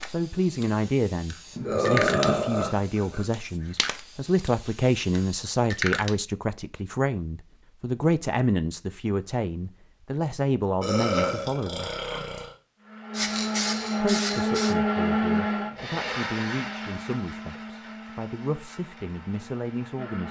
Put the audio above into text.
So pleasing an idea then, as this of diffused ideal possessions, has little application in a society aristocratically framed, for the greater eminence the few attain, the less able are the many to follow them. Approach to such an equilibrium has actually been reached in some respects by the rough sifting of miscellaneous organisms